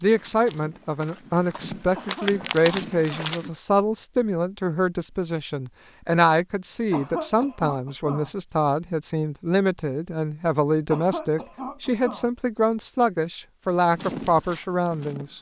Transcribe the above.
The excitement of an unexpectedly great occasion was a subtle stimulant to her disposition, and I could see that sometimes when Mrs. Todd had seemed limited and heavily domestic she had simply grown sluggish for lack of proper surroundings.